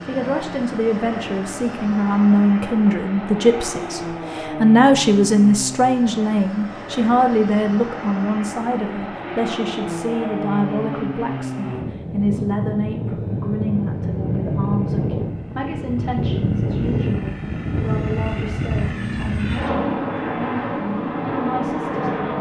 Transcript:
She had rushed into the adventure of seeking her unknown kindred, the gypsies, and now she was in this strange lane. She hardly dared look on one side of her, lest she should see the diabolical blacksmith in his leathern apron grinning at her with arms akimbo. Maggie's intentions, as usual, were on a larger scale than Tom imagined. My sister's